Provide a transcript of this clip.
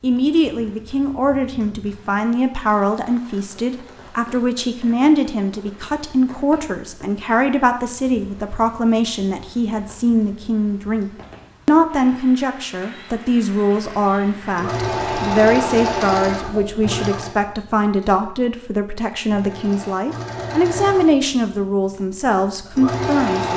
Immediately the king ordered him to be finely apparelled and feasted, after which he commanded him to be cut in quarters and carried about the city with the proclamation that he had seen the king drink. Do not then conjecture that these rules are, in fact, the very safeguards which we should expect to find adopted for the protection of the king's life. An examination of the rules themselves confirms